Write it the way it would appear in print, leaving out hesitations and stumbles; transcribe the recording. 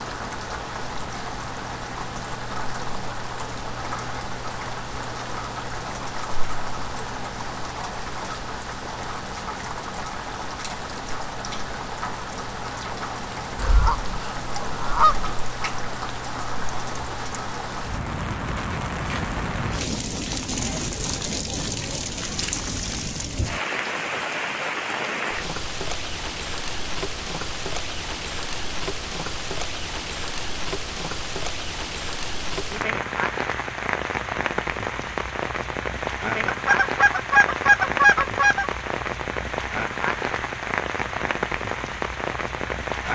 Okay.